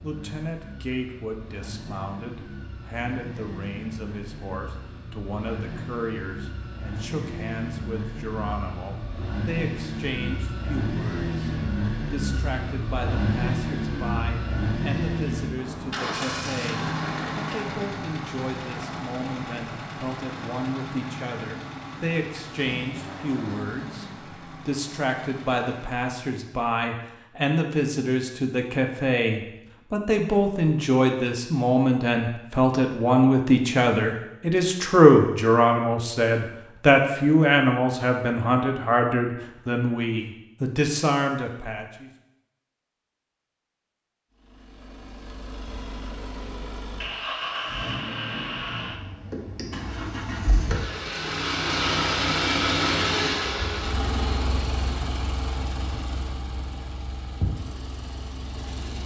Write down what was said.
Lieutenant Gatewood dismounted, handed the reins of his horse to one of the couriers, and shook hands with Geronimo. They exchanged few words. Distracted by the passers by and the visitors to the cafe, they both enjoyed this moment and felt at one with each other. They exchanged few words. Distracted by the passers by and the visitors to the cafe, but they both enjoyed this moment and felt at one with each other. "It is true," Geronimo said, "that few animals have been hunted harder than we, the disarmed Apaches."